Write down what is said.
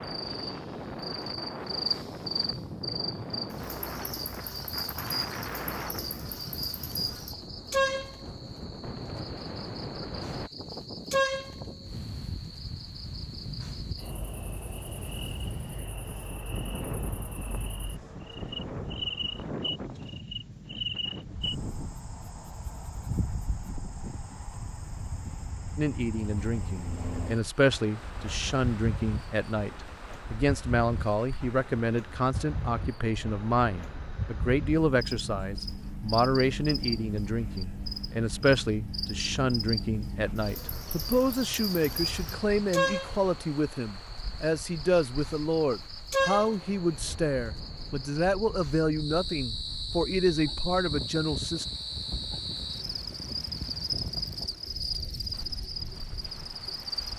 In eating and drinking, and especially to shun drinking at night. Against melancholy, he recommended constant occupation of mind, a great deal of exercise, moderation in eating and drinking, and especially to shun drinking at night. Suppose a shoemaker should claim an equality with him, as he does with the Lord. How he would stare! But that will avail you nothing, for it is a part of a general system.